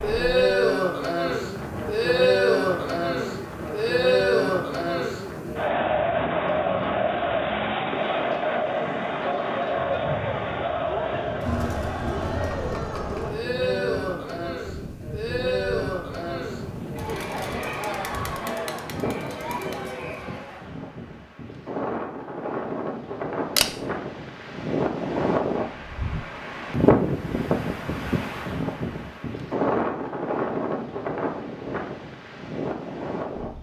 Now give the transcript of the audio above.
(no speech)